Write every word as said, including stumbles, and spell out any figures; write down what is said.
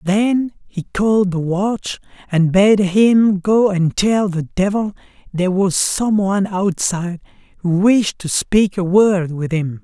Then he called the watch and bade him go and tell the devil there was someone outside who wished to speak a word with him.